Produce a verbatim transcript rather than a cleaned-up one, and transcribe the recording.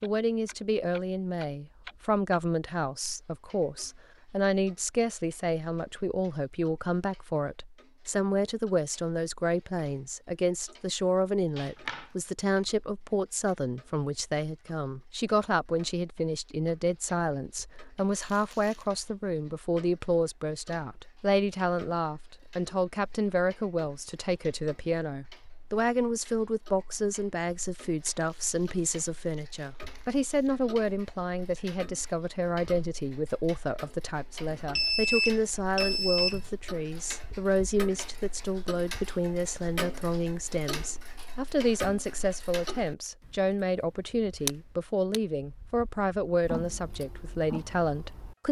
The wedding is to be early in May, from Government House, of course, and I need scarcely say how much we all hope you will come back for it. Somewhere to the west on those grey plains, against the shore of an inlet, was the township of Port Southern from which they had come. She got up when she had finished in a dead silence, and was halfway across the room before the applause burst out. Lady Tallant laughed, and told Captain Vereker Wells to take her to the piano. The wagon was filled with boxes and bags of foodstuffs and pieces of furniture, but he said not a word implying that he had discovered her identity with the author of the typed letter. They took in the silent world of the trees, the rosy mist that still glowed between their slender thronging stems. After these unsuccessful attempts, Joan made opportunity, before leaving, for a private word on the subject with Lady Tallant.